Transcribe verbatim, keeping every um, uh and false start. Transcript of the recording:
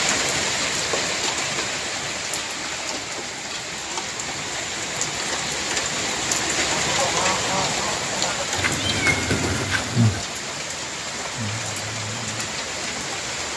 (no speech)